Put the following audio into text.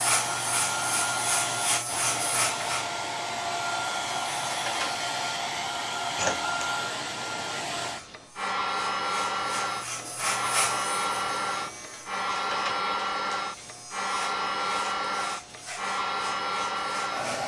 (no speech)